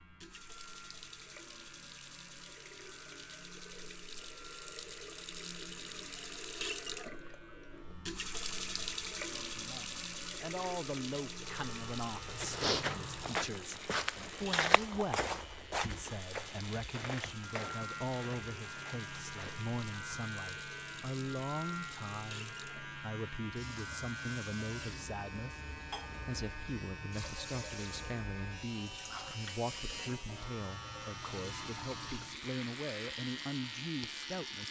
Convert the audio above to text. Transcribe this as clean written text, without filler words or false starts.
And all the low cunning of an office in his features. Well, he said, and recognition broke out all over his face like morning sunlight. A long time, I repeated with something of a note of sadness. As if he were the Mephistopheles family indeed, and had walked with drooping tail. Of course, would help to explain away any undue stoutness